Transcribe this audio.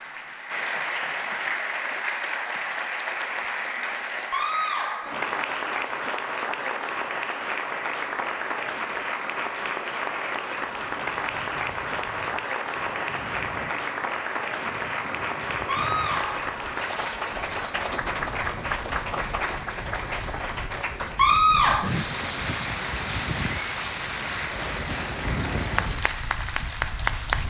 (no speech)